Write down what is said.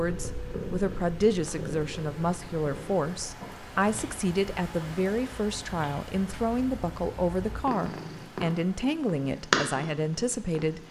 With a prodigious exertion of muscular force, I succeeded at the very first trial in throwing the buckle over the car and entangling it, as I had anticipated,